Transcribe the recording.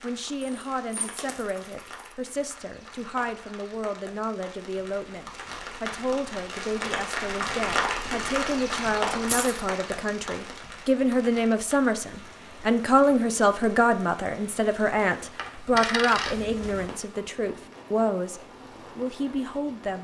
when she and Hawden had separated, her sister, to hide from the world the knowledge of the elopement, had told her the baby Esther was dead, had taken the child to another part of the country, given her the name of Summerson, and calling herself her godmother instead of her aunt, brought her up in ignorance of the truth. Woes, will he behold them